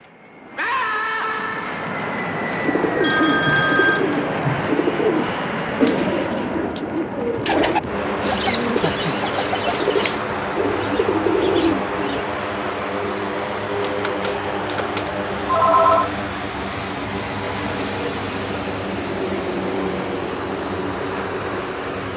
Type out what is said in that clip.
(no speech)